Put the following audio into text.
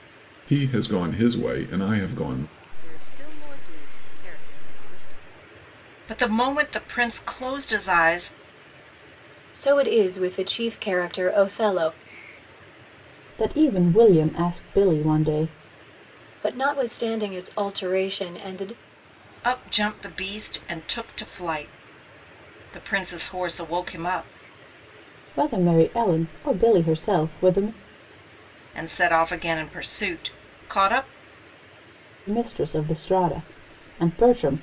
He has gone his way, and I have gone. There is still more due to character and honesty. But the moment the prince closed his eyes... So it is with the chief character, Othello. That even William asked Billy one day. But notwithstanding its alteration and Up jumped the beast and took to flight. The prince's horse awoke him up. Whether Mary Ellen or Billy herself with him, and set off again in pursuit, caught up the mistress of the Strada, and Bertram